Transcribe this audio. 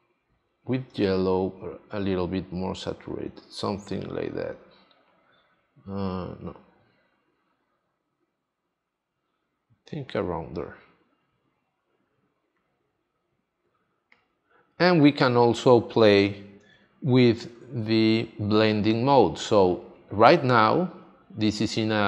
with yellow a little bit more saturated, something like that. No, I think around there. And we can also play with the blending mode. So right now this is in a